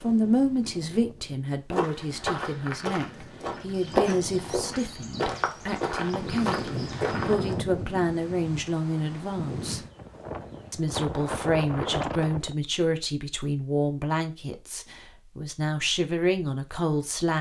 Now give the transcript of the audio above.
From the moment his victim had burrowed his teeth in his neck, he had been as if stiffened, acting mechanically, according to a plan arranged long in advance. His miserable frame, which had grown to maturity between warm blankets, was now shivering on a cold slab.